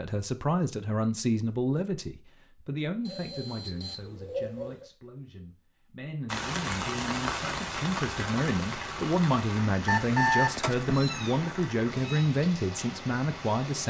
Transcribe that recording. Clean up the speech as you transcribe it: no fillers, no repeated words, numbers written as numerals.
at her, surprised at her unseasonable levity. But the only effect of my doing so was a general explosion. Men and women joining in such a tempest of merriment that one might have imagined they had just heard the most wonderful joke ever invented since man acquired the